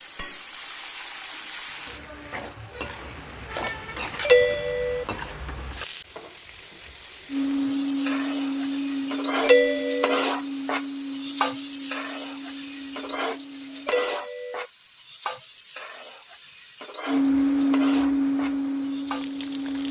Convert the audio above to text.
(no speech)